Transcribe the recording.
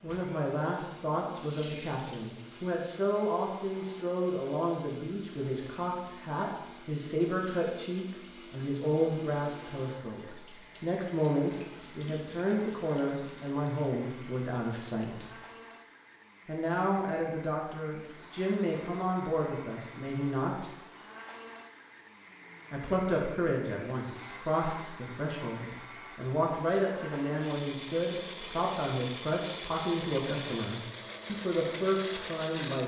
One of my last thoughts was of the captain, who had so often strode along the beach with his cocked hat, his saber-cut cheek, and his old brass telescope. Next moment, we had turned the corner, and my home was out of sight. And now, added the doctor, Jim may come on board with us, may he not? I plucked up courage at once, crossed the threshold, and walked right up to the man where he stood, propped on his crutch, talking to a customer, who for the first time by